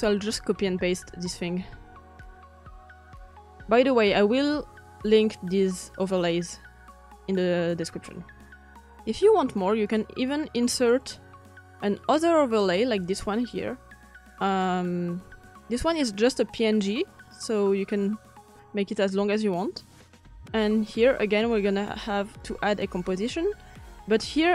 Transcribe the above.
So I'll just copy and paste this thing. By the way, I will link these overlays in the description. If you want more, you can even insert another overlay like this one here. This one is just a PNG, so you can make it as long as you want. And here again we're gonna have to add a composition, but here